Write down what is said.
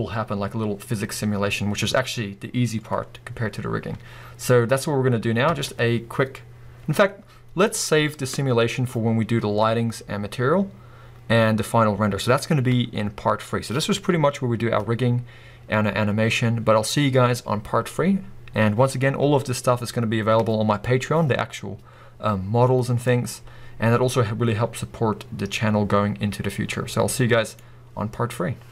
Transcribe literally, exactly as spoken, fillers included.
will happen like a little physics simulation, which is actually the easy part compared to the rigging. So that's what we're going to do now, just a quick, in fact, let's save the simulation for when we do the lightings and material and the final render. So that's going to be in part three. So this was pretty much where we do our rigging and our animation, but I'll see you guys on part three. And once again, all of this stuff is going to be available on my Patreon, the actual um, models and things. And that also really helps support the channel going into the future. So I'll see you guys on part three.